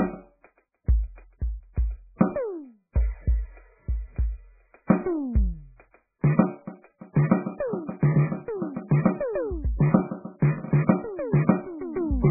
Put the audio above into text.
(no speech)